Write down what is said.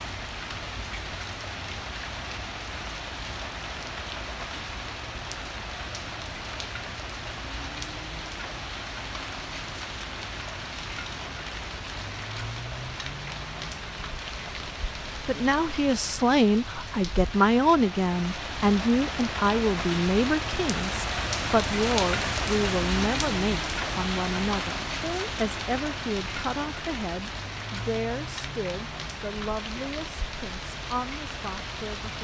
But now he is slain, I get my own again, and you and I will be neighbor kings, but war we will never make on one another." Soon as ever he had cut off the head, there stood the loveliest Prince on the spot where the